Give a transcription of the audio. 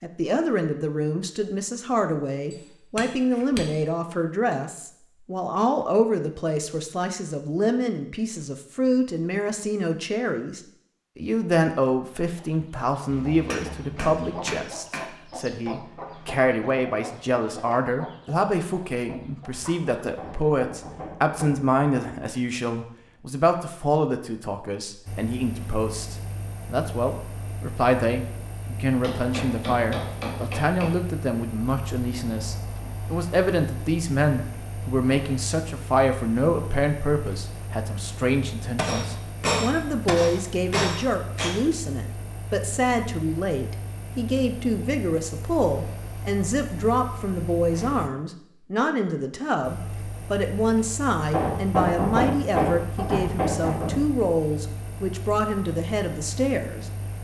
At the other end of the room stood Mrs. Hardaway, wiping the lemonade off her dress, while all over the place were slices of lemon and pieces of fruit and maraschino cherries. "You then owe 15,000 livres to the public chest," said he, carried away by his jealous ardor. L'Abbé Fouquet perceived that the poet, absent-minded as usual, was about to follow the two talkers, and he interposed. "That's well," replied they, again replenishing the fire. D'Artagnan looked at them with much uneasiness. It was evident that these men, who were making such a fire for no apparent purpose, had some strange intentions. One of the boys gave it a jerk to loosen it, but sad to relate, he gave too vigorous a pull, and Zip dropped from the boy's arms, not into the tub, but at one side, and by a mighty effort he gave himself 2 rolls, which brought him to the head of the stairs.